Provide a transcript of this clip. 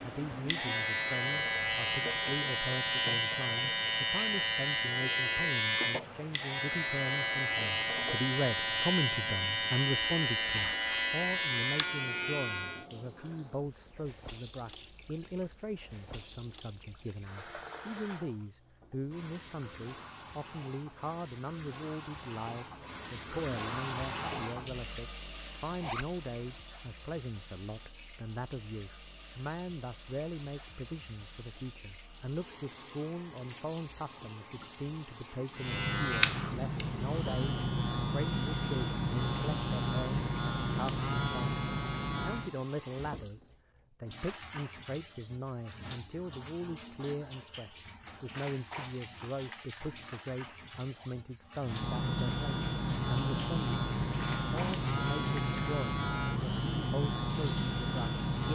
At these meetings of friends, after victory or purchase over time, the time is spent in making payments and exchanging witty terms sometimes, to be read, commented on, and responded to, or in the making of drawings with a few bold strokes of the brush in illustrations of some subject given out. Even these, who in this country often lead hard and unrewarded lives, or toil among their happier relatives, find in old age a pleasanter lot than that of youth. A man thus rarely makes provisions for the future, and looks with scorn on foreign customs which seem to betake him in fear lest in old age grateful children may neglect their parents and cast them down. Mounted on little ladders, they pick and scrape with knives until the wall is clear and fresh, with no insidious growth to push the great uncemented stones out of their place, unresponded to, or in the making of drawings with a few bold strokes of the brush